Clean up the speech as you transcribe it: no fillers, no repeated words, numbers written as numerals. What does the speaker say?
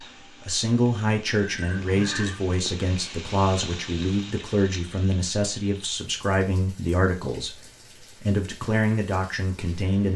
A single high churchman raised his voice against the clause which relieved the clergy from the necessity of subscribing the Articles, and of declaring the doctrine contained in